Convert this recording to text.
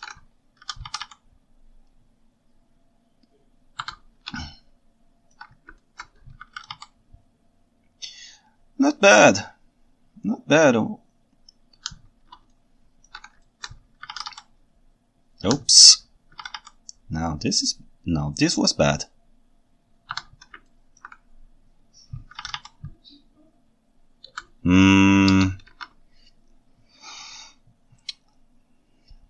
Not bad. Not bad. Oops. Now this was bad.